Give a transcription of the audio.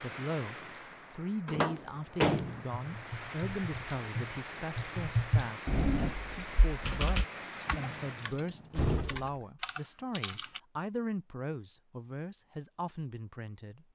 But lo, 3 days after he had gone, Urban discovered that his pastoral staff had 3 pork buds and had burst into flower. The story, either in prose or verse, has often been printed.